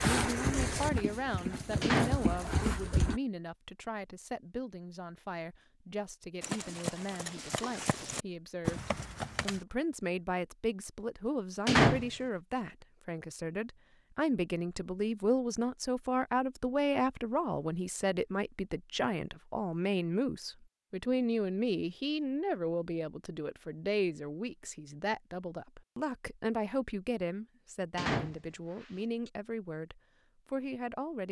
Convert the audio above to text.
We're the only party around that we know of who would be mean enough to try to set buildings on fire just to get even with a man he disliked, he observed. "And the prints made by its big split hooves, I'm pretty sure of that," Frank asserted. "I'm beginning to believe Will was not so far out of the way after all when he said it might be the giant of all Maine moose." "Between you and me, he never will be able to do it for days or weeks. He's that doubled up." "Luck, and I hope you get him," said that individual, meaning every word, for he had already